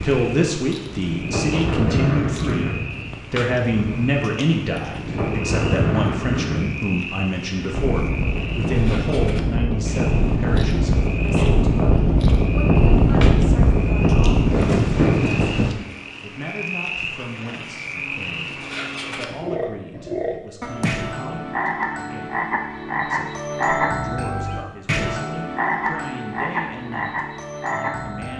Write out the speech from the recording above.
Till this week, the city continued free, there having never any died, except that one Frenchman whom I mentioned before, within the whole 97 parishes of the city. It mattered not from whence it came, but all agreed it was coming from home, except drawers about his waistcoat, crying day and night, like a man